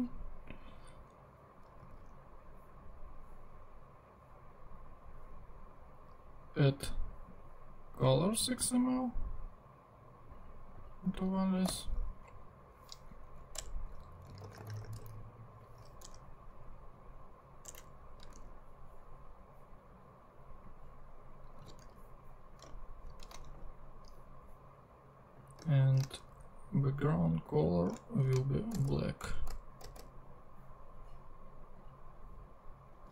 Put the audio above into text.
Add colors XML into values. And background color will be black.